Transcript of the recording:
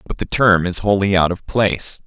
but the term is wholly out of place.